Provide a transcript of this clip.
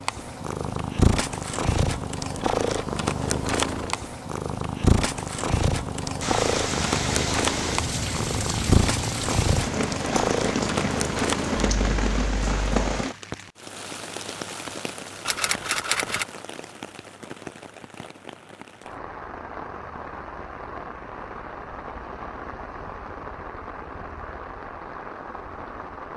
(no speech)